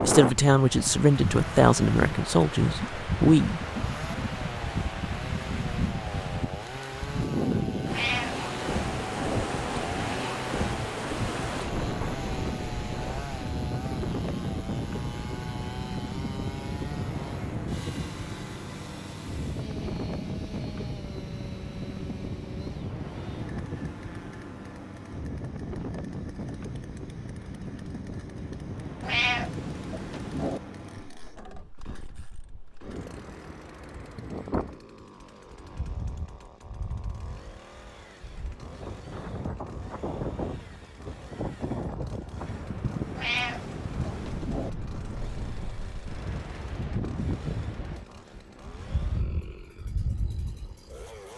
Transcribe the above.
Instead of a town which had surrendered to 1,000 American soldiers, we...